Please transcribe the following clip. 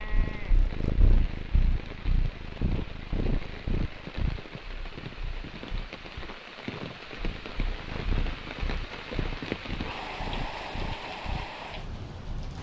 (no speech)